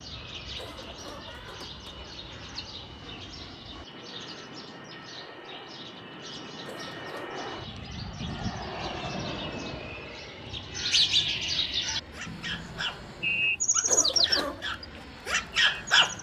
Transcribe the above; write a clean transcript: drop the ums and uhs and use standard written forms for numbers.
(no speech)